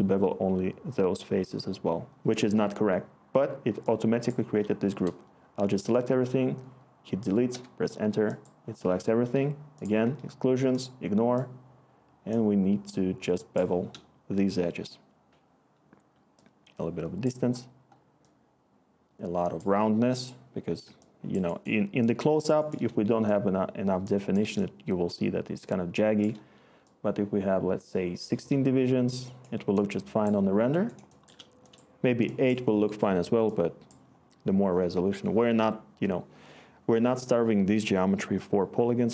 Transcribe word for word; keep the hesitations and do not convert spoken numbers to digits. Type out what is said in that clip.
to bevel only those faces as well, which is not correct, but it automatically created this group. I'll just select everything, hit delete, press enter, it selects everything. Again, exclusions, ignore, and we need to just bevel these edges. A little bit of a distance, a lot of roundness, because you know, in, in the close-up, if we don't have enough, enough definition, it, you will see that it's kind of jaggy. But if we have, let's say, sixteen divisions, it will look just fine on the render. Maybe eight will look fine as well, but the more resolution. We're not, you know, we're not starving this geometry for polygons.